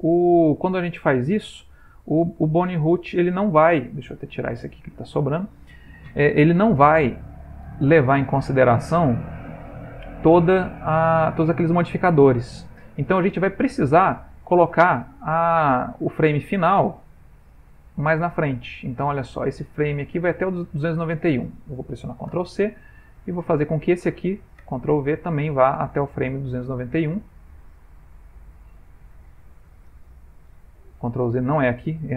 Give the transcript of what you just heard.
quando a gente faz isso, o Bonnie Root ele não vai, deixa eu até tirar isso aqui que está sobrando, ele não vai levar em consideração todos aqueles modificadores. Então a gente vai precisar colocar o frame final mais na frente. Então olha só, esse frame aqui vai até o 291. Eu vou pressionar Ctrl C e vou fazer com que esse aqui, Ctrl V, também vá até o frame 291. Ctrl Z não é aqui,